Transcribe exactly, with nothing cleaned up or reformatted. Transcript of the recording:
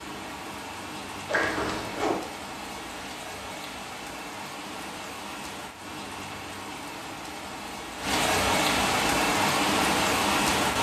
(no speech)